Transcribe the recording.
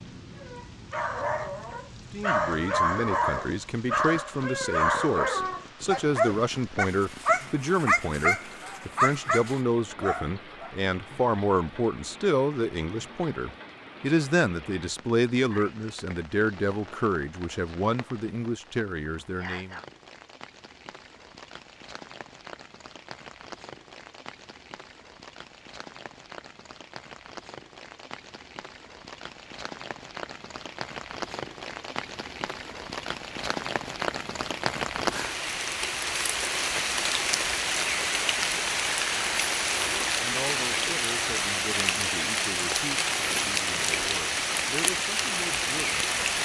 Themed breeds in many countries can be traced from the same source, such as the Russian Pointer, the German Pointer, the French double-nosed Griffon, and, far more important still, the English Pointer. It is then that they display the alertness and the daredevil courage which have won for the English Terriers their name. There was something more brilliant